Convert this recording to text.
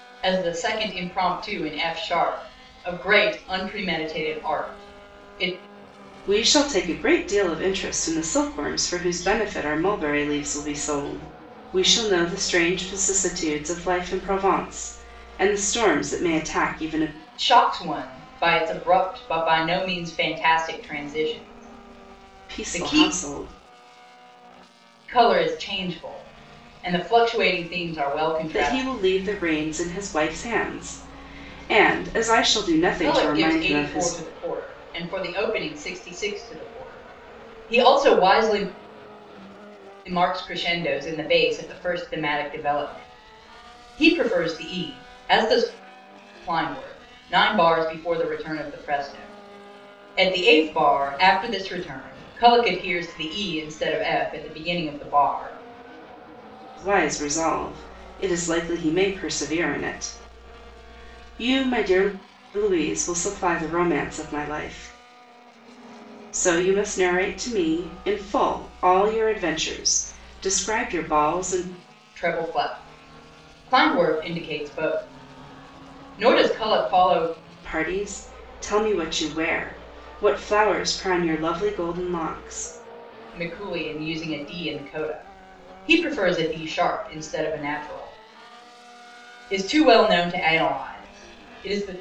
as the second impromptu in F sharp, of great unpremeditated art. We shall take a great deal of interest in the silkworms for whose benefit our mulberry leaves will be sold. We shall know the strange vicissitudes of life in Provence, and the storms that may attack even a... Shocks one by its abrupt but by no means fantastic transitions. Peaceful household. Color is changeful, and the fluctuating themes are well contrasted. That he will leave the reins in his wife's hands, and, as I shall do nothing to remind him of his... to the quarter, and for the opening 66 to the quarter. He also wisely marks crescendos in the bass at the first thematic development. He prefers the E, as does Kleinworth, 9 bars before the return of the presto. At the 8th bar, after this return, Kullak adheres to the E instead of F at the beginning of the bar. Wise resolve. It is likely he may persevere in it. You, my dear Louise, will supply the romance of my life. So you must narrate to me, in full, all your adventures. Describe your balls and... treble clef. Kleinworth indicates both. Nor does Kullak follow... parties. Tell me what you wear. What flowers crown your lovely golden locks? Mikuli in using a D in the coda. He prefers a D sharp instead of a natural. Is too well known to analyze. It is the